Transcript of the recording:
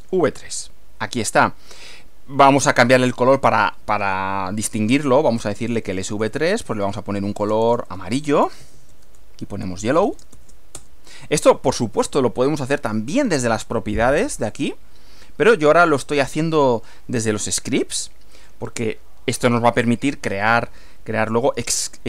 V3. Aquí está. Vamos a cambiarle el color para distinguirlo. Vamos a decirle que él es V3, pues le vamos a poner un color amarillo. Aquí ponemos yellow. Esto, por supuesto, lo podemos hacer también desde las propiedades de aquí, pero yo ahora lo estoy haciendo desde los scripts, porque esto nos va a permitir crear luego